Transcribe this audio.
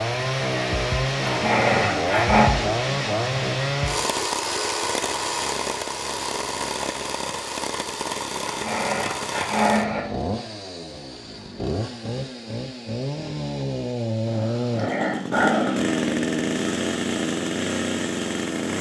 (no speech)